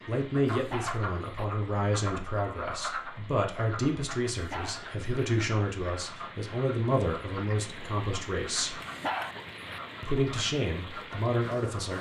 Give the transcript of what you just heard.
Light may yet be thrown upon her rise and progress, but our deepest researches have hitherto shown her to us as only the mother of a most accomplished race. Putting to shame the modern artificer